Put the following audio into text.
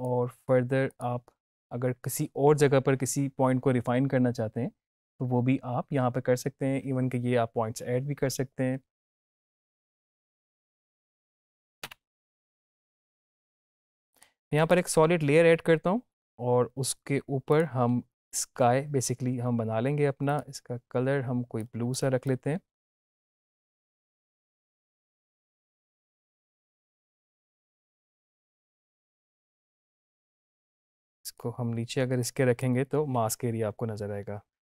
और फर्दर आप अगर किसी और जगह पर किसी पॉइंट को रिफ़ाइन करना चाहते हैं तो वो भी आप यहाँ पर कर सकते हैं। इवन कि ये आप पॉइंट्स ऐड भी कर सकते हैं। यहाँ पर एक सॉलिड लेयर ऐड करता हूँ और उसके ऊपर हम स्काई बेसिकली हम बना लेंगे अपना। इसका कलर हम कोई ब्लू सा रख लेते हैं। इसको हम नीचे अगर इसके रखेंगे तो मास्क एरिया आपको नज़र आएगा।